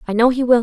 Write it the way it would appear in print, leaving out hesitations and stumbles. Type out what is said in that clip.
I know he will.